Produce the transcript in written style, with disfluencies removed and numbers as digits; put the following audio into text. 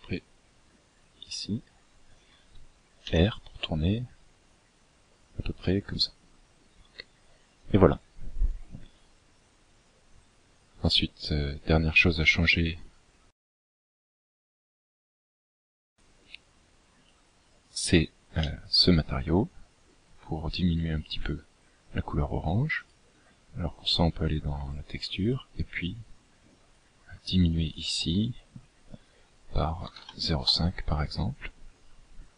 Après, ici, R pour tourner à peu près comme ça. Et voilà. Ensuite, dernière chose à changer, c'est ce matériau, pour diminuer un petit peu la couleur orange. Alors pour ça on peut aller dans la texture, et puis diminuer ici par 0,5 par exemple.